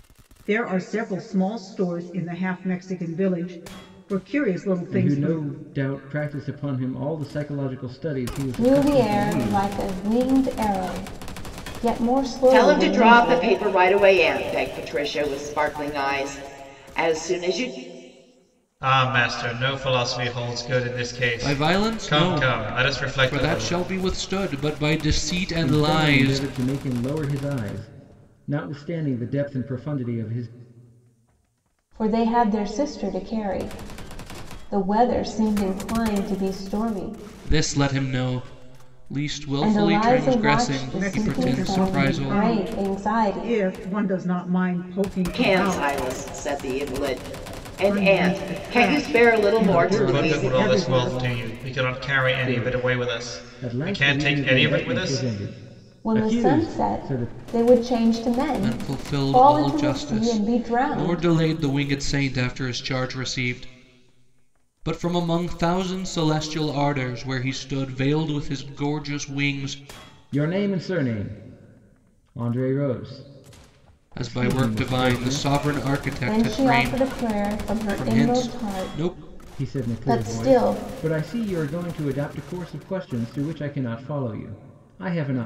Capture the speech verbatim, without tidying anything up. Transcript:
There are several small stores in the half Mexican village where curious little things and who no doubt practiced upon him all the psychological studies he was through the air like a winged arrow, yet more slowly. Tell him to drop the paper right away, Aunt, begged Patricia with sparkling eyes. As soon as you... Ah, master, no philosophy holds good in this case. By violence? Come, no. come, let us reflect. For that little. shall be withstood, but by deceit and and lies. To make him lower his eyes, notwithstanding the depth and profundity of his... For they had their sister to carry. The weather seemed inclined to be stormy. This let him know, least willfully transgressing, he pretends surprisal. Great anxiety. If one does not mind poking Can, out. Silas, said the invalid. And Aunt, can you spare a little more to Louise? Put all this wealth to you. We cannot carry any of it away with us. We can't take any of it with us. When the sun set, they would change to men, and fulfilled all justice, and be drowned. Nor delayed the winged saint after his charge received. But from among thousand celestial ardors where he stood veiled with his gorgeous wings. Your name and surname? Andre Rose. As by work divine, the sovereign architect then had framed. Then she offered a prayer from her from inmost heart. Nope, he said in a clear but voice. Still. But I see you are going to adopt a course of questions through which I cannot follow you. I have an